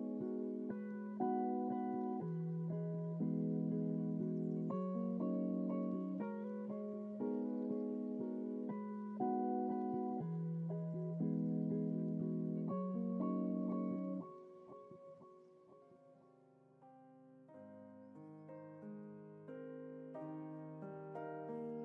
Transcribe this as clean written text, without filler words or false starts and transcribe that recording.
(no speech)